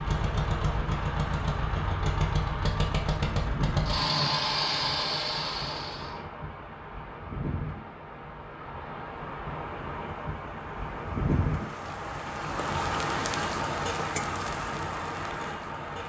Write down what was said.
(no speech)